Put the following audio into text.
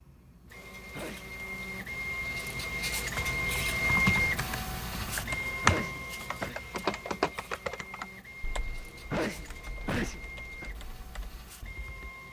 (no speech)